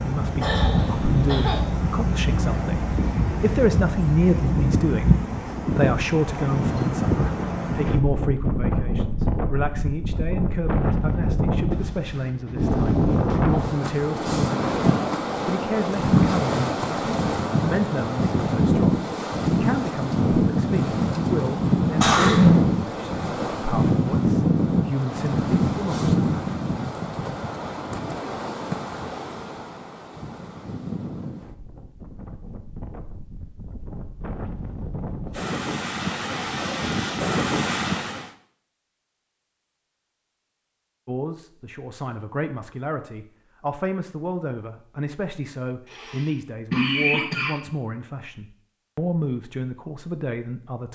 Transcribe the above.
He must be doing, accomplishing something. If there is nothing near them that he's doing, they are sure to go and find somewhere, taking more frequent vacations. Relaxing each day and curbing his pugnacity should be the special aims of this time. He wants the materials to suit him perfectly, but he cares less for the others than that. The mental element is also strong. He can become a public speaker, but he will, then alienate the population. A powerful voice or human sympathy will not always matter. Gores, the sure sign of a great muscularity, are famous the world over, and especially so in these days when war is once more in fashion. More moves during the course of a day than other